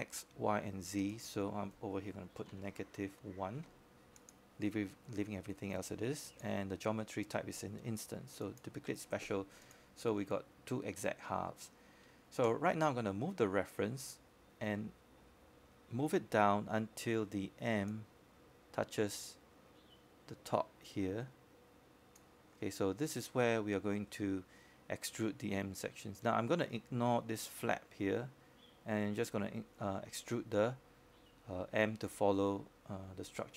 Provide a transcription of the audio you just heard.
X, Y, and Z. So I'm over here going to put -1, leaving everything else it is. And the geometry type is an instance, so duplicate special. So we got 2 exact halves. So right now I'm going to move the reference and move it down until the M touches the top here. Okay, so this is where we are going to extrude the M sections. Now I'm going to ignore this flap here and just going to extrude the M to follow the structure.